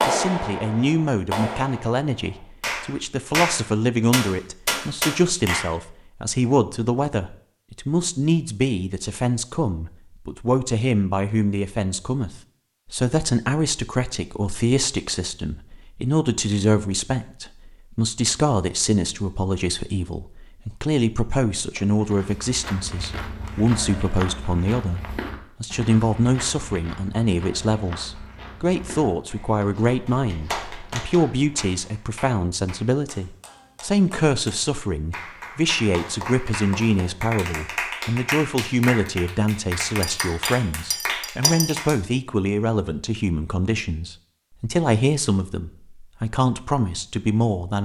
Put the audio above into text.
is simply a new mode of mechanical energy, to which the philosopher living under it must adjust himself as he would to the weather. It must needs be that offence come, but woe to him by whom the offence cometh. So that an aristocratic or theistic system, in order to deserve respect, must discard its sinister apologies for evil, and clearly propose such an order of existences, one superposed upon the other, as should involve no suffering on any of its levels. Great thoughts require a great mind, and pure beauties a profound sensibility. Same curse of suffering vitiates Agrippa's ingenious parable and the joyful humility of Dante's celestial friends, and renders both equally irrelevant to human conditions. Until I hear some of them, I can't promise to be more than